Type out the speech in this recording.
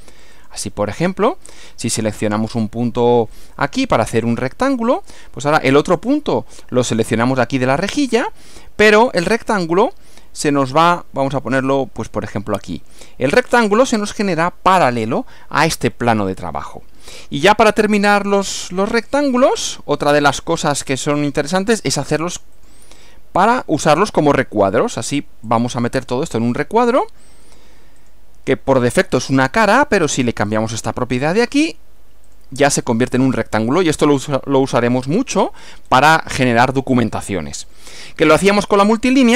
Así, por ejemplo, si seleccionamos un punto aquí para hacer un rectángulo, pues ahora el otro punto lo seleccionamos aquí de la rejilla, pero el rectángulo se nos va, vamos a ponerlo, pues por ejemplo aquí. El rectángulo se nos genera paralelo a este plano de trabajo. Y ya para terminar los rectángulos, otra de las cosas que son interesantes es hacerlos para usarlos como recuadros. Así vamos a meter todo esto en un recuadro, que por defecto es una cara, pero si le cambiamos esta propiedad de aquí, ya se convierte en un rectángulo, y esto lo usaremos mucho para generar documentaciones. Que lo hacíamos con la multilínea.